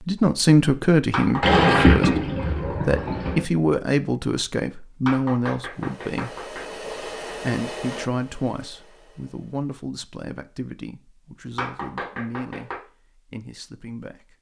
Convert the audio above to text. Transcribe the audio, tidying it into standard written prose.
It did not seem to occur to him at first that if he were able to escape, no one else would be. And he tried twice, with a wonderful display of activity, which resulted merely in his slipping back.